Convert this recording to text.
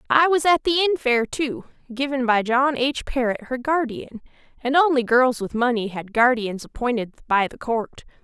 I was at the inn fair, too, given by John H. Parrott, her guardian, and only girls with money had guardians appointed by the court.